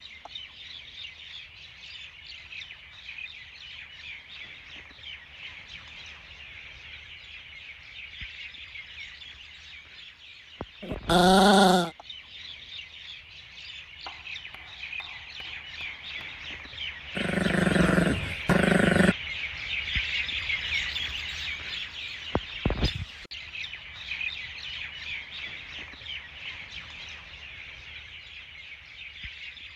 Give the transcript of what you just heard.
(no speech)